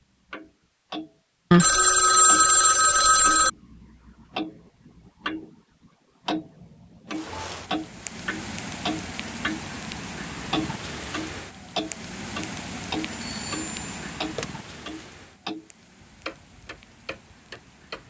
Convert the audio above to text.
(no speech)